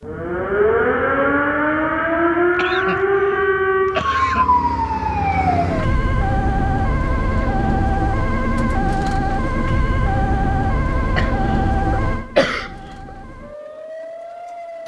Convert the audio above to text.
(no speech)